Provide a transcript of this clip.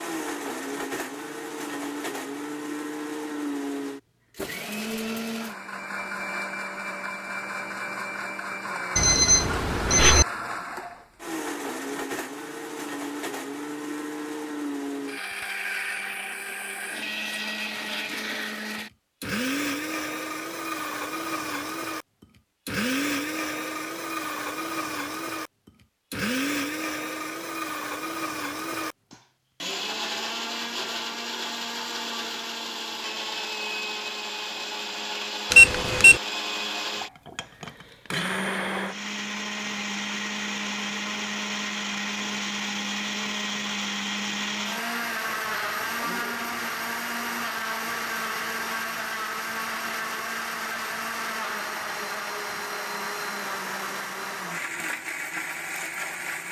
(no speech)